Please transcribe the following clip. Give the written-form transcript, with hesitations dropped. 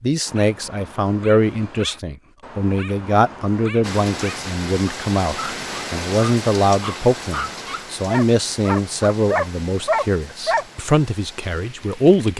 These snakes I found very interesting, only they got under their blankets and wouldn't come out, and I wasn't allowed to poke them, so I missed seeing several of the most curious. In front of his carriage, where all the